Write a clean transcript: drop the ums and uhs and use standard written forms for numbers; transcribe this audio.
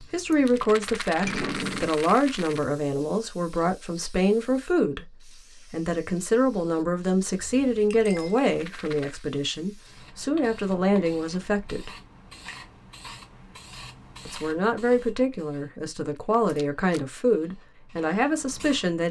History records the fact that a large number of animals were brought from Spain for food, and that a considerable number of them succeeded in getting away from the expedition soon after the landing was effected. We're not very particular as to the quality or kind of food, and I have a suspicion that